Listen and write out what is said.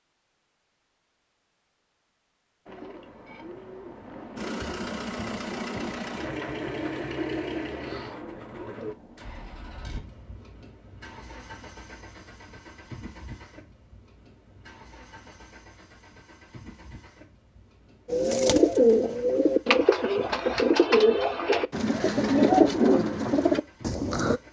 (no speech)